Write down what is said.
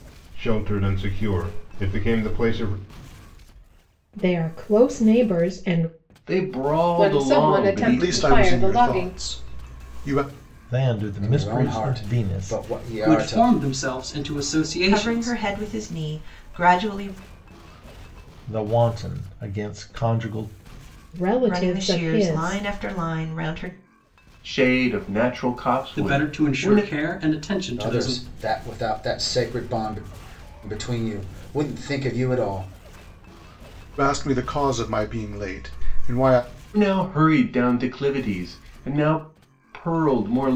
sheltered and secure. It became the place of... They are close neighbors and... They brawled along. At least I was in your thoughts. They under the mysteries of Venus, who had formed themselves into associations. Covering her head with his knee, gradually... The wanton against conjugal... Relatives of his. Line after line round her... Shade of natural copse. The better to ensure care and attention to others. That without that sacred bond between you, wouldn't think of you at all. You asked me the cause of my being late, and why I... Now hurried down declivities, and now purled more